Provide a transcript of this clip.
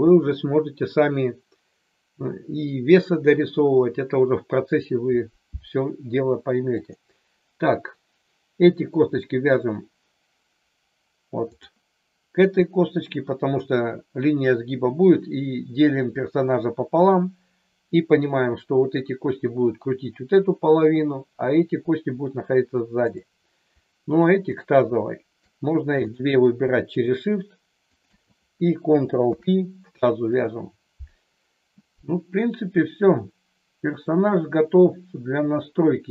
вы уже сможете сами и весы дорисовывать. Это уже в процессе вы все дело поймете. Так, эти косточки вяжем вот к этой косточке, потому что линия сгиба будет, и делим персонажа пополам. И понимаем, что вот эти кости будут крутить вот эту половину, а эти кости будут находиться сзади. Ну а эти к тазовой. Можно их две выбирать через Shift и Ctrl-P в тазу вяжем. Ну, в принципе, все. Персонаж готов для настройки.